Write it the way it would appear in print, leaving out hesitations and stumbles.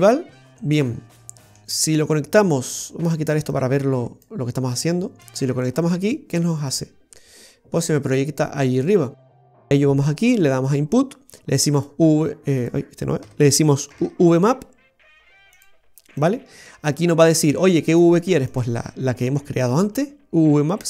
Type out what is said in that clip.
¿Vale? Bien. Si lo conectamos, vamos a quitar esto para ver lo que estamos haciendo. Si lo conectamos aquí, ¿qué nos hace? Pues se me proyecta ahí arriba. Ahí vamos aquí, le damos a input, le decimos le decimos vmap, ¿vale? Aquí nos va a decir, oye, ¿qué V quieres? Pues la que hemos creado antes, vmap